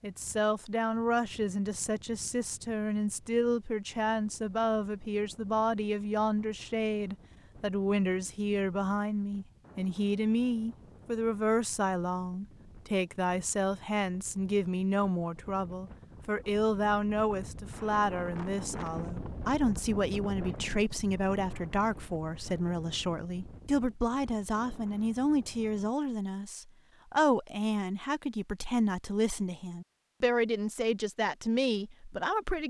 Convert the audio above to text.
Itself down rushes into such a cistern, and still perchance above appears the body of yonder shade that winters here behind me. And he to me, for the reverse I long. Take thyself hence, and give me no more trouble, for ill thou knowest to flatter in this hollow. I don't see what you want to be traipsing about after dark for, said Marilla shortly. Gilbert Blythe has often, and he's only 2 years older than us. Oh, Anne, how could you pretend not to listen to him? Barry didn't say just that to me, but I'm a pretty